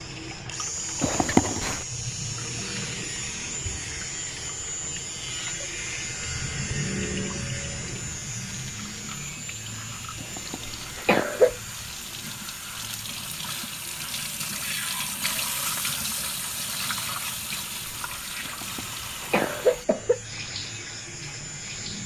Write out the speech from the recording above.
(no speech)